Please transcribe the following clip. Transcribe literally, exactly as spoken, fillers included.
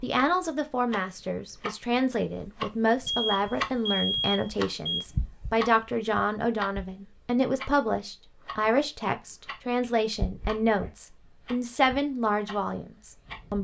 The Annals of the Four Masters was translated, with most elaborate and learned annotations, by Doctor John O'Donovan, and it was published, Irish text, translation, and notes, in seven large volumes.